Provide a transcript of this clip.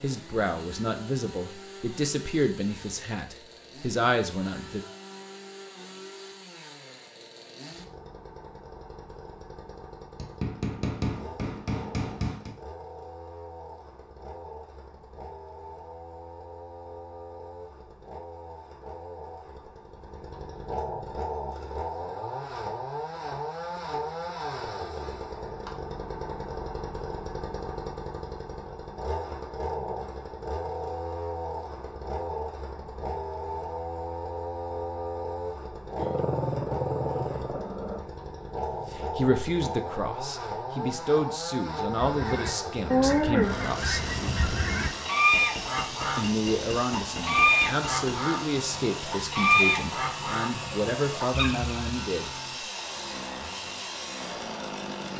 His brow was not visible; it disappeared beneath his hat. His eyes were not visible. He refused the cross. He bestowed sous on all the little scamps he came across in the arrondissement, absolutely escaped this contagion, and whatever Father Madeleine did,